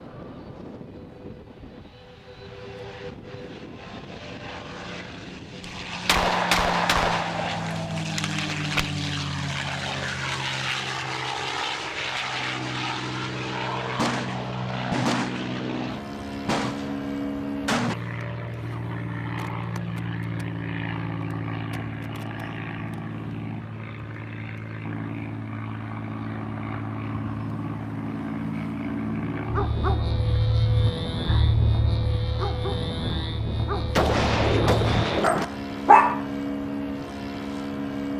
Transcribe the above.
(no speech)